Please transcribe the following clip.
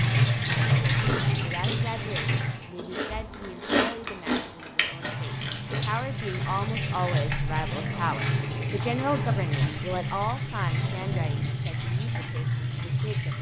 May be said to be entirely dimensioned in their own fate, powers being almost always the rival of power. The general government will at all times stand ready to protect the use of the state government.